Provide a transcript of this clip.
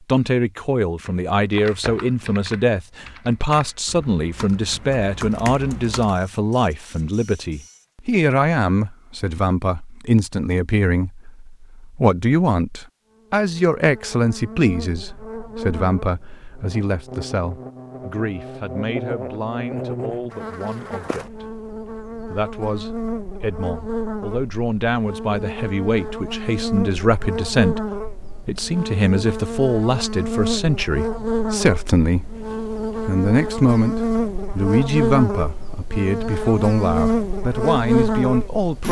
Dante recoiled from the idea of so infamous a death, and passed suddenly from despair to an ardent desire for life and liberty. "Here I am," said Vampa, instantly appearing. "What do you want?" "As your Excellency pleases," said Vampa, as he left the cell. Grief had made her blind to all but one object. That was Edmond. Although drawn downwards by the heavy weight which hastened his rapid descent, it seemed to him as if the fall lasted for a century. "Certainly." And the next moment, Luigi Vampa appeared before Danglars. "That wine is beyond all